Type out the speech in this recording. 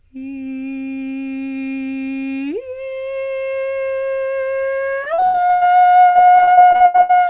(no speech)